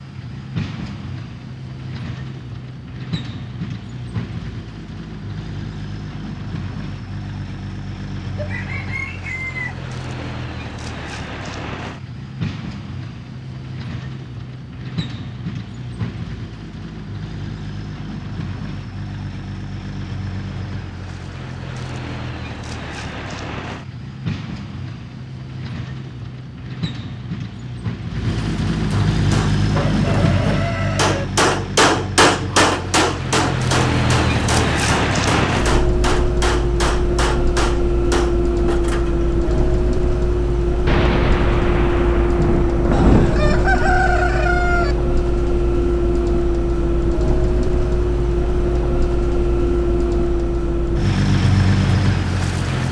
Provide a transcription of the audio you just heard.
(no speech)